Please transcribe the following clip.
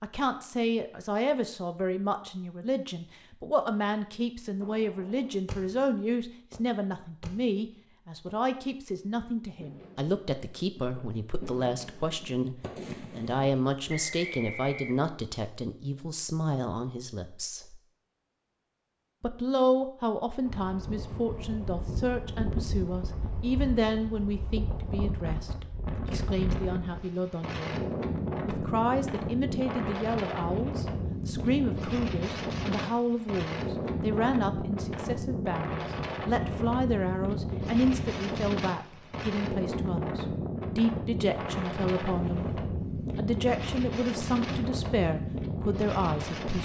I can't say as I ever saw very much in your religion, but what a man keeps in the way of religion for his own use is never nothing to me, as what I keeps is nothing to him." I looked at the keeper when he put the last question, and I am much mistaken if I did not detect an evil smile on his lips. "But lo, how oftentimes misfortune doth search and pursue us, even then when we think to be at rest," exclaimed the unhappy Lothario, with cries that imitated the yell of owls, the scream of cougars, and the howl of wolves. They ran up in successive bounds, let fly their arrows, and instantly fell back, giving place to others. Deep dejection fell upon them, a dejection that would have sunk to despair could their eyes have pierced